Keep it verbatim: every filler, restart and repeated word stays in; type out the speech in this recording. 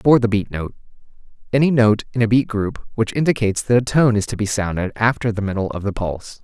For the beat note. Any note in a beat group which indicates that a tone is to be sounded after the middle of the pulse.